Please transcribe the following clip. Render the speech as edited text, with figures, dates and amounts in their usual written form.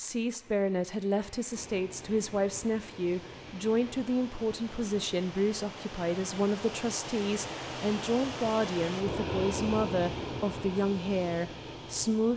Deceased baronet had left his estates to his wife's nephew, joint to the important position Bruce occupied as one of the trustees and joint guardian with the boy's mother of the young heir. Smooth